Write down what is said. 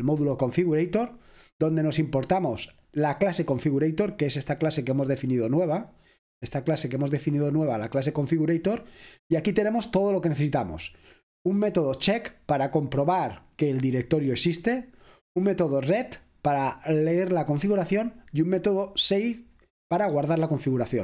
el módulo configurator, donde nos importamos la clase configurator, que es esta clase que hemos definido nueva. La clase configurator, y aquí tenemos todo lo que necesitamos. Un método check para comprobar que el directorio existe, un método read para leer la configuración y un método save para guardar la configuración.